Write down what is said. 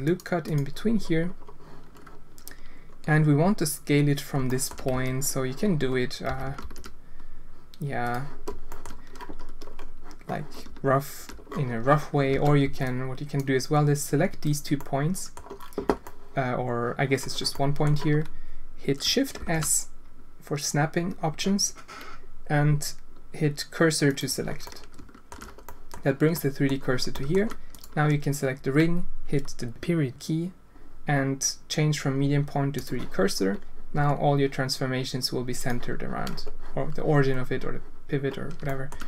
loop cut in between here. And we want to scale it from this point, so you can do it, yeah, like in a rough way, or what you can do as well is select these 2 points, or I guess it's just 1 point here, hit Shift S for snapping options, and hit cursor to select it. That brings the 3D cursor to here. Now you can select the ring, hit the period key, and change from medium point to 3D cursor. Now all your transformations will be centered around, or the origin of it, or the pivot, or whatever,